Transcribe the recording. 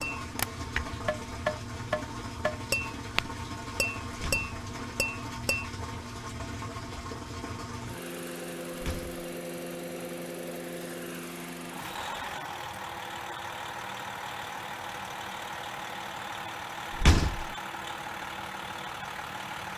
(no speech)